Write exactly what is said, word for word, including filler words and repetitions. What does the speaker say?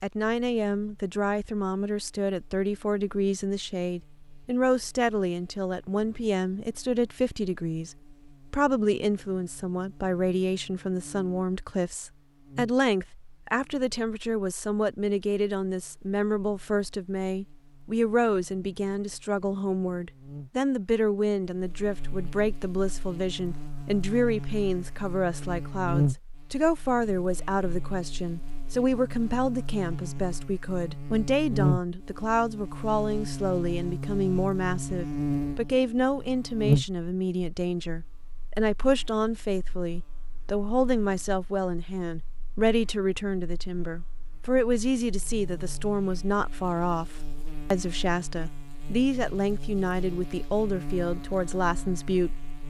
At nine a m, the dry thermometer stood at thirty-four degrees in the shade and rose steadily until at one p m it stood at fifty degrees, probably influenced somewhat by radiation from the sun-warmed cliffs. At length, after the temperature was somewhat mitigated on this memorable first of May, we arose and began to struggle homeward. Then the bitter wind and the drift would break the blissful vision, and dreary pains cover us like clouds. To go farther was out of the question, so we were compelled to camp as best we could. When day dawned, the clouds were crawling slowly and becoming more massive, but gave no intimation of immediate danger, and I pushed on faithfully, though holding myself well in hand, ready to return to the timber, for it was easy to see that the storm was not far off. Of Shasta, these at length united with the older field towards Lassen's Butte,